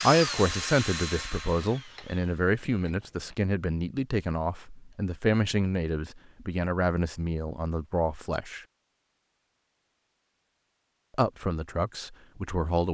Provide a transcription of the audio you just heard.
I of course assented to this proposal, and in a very few minutes the skin had been neatly taken off, and the famishing natives began a ravenous meal on the raw flesh. Up from the trucks, which were hauled